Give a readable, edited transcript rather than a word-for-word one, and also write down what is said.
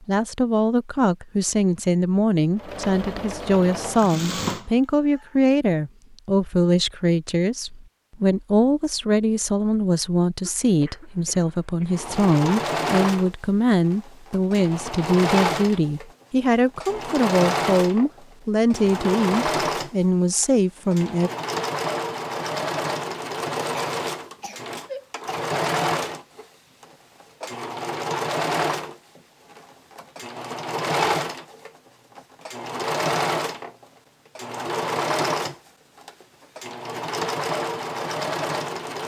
Last of all, the cock who sings in the morning chanted his joyous song. Think of your Creator, O foolish creatures. When all was ready, Solomon was wont to seat himself upon his throne and would command the winds to do their duty. He had a comfortable home, plenty to eat, and was safe from